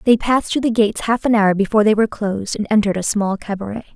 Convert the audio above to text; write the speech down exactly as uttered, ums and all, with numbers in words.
They passed through the gates half an hour before they were closed and entered a small cabaret.